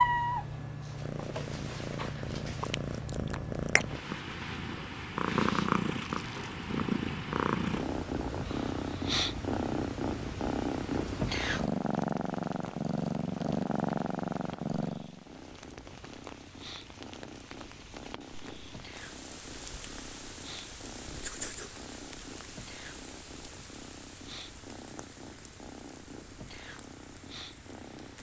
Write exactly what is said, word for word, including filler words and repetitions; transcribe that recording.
(no speech)